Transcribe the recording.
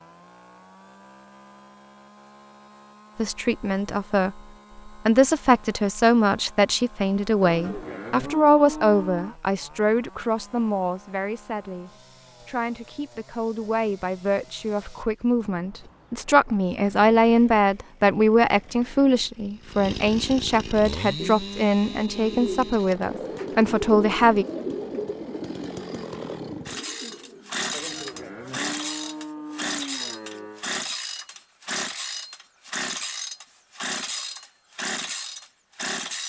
this treatment of her, and this affected her so much that she fainted away. After all was over, I strode across the moors very sadly, trying to keep the cold away by virtue of quick movement. It struck me as I lay in bed that we were acting foolishly, for an ancient shepherd had dropped in and taken supper with us, and foretold a heavy